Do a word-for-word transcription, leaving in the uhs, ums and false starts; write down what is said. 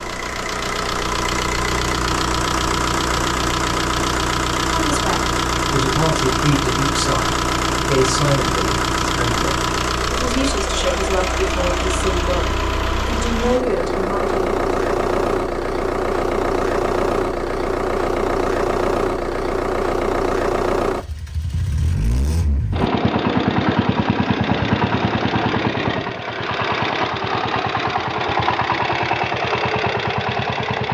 There's a party of people at each side, gaze silently and look. It was useless to show his love before his silly work. It could do no good in writing.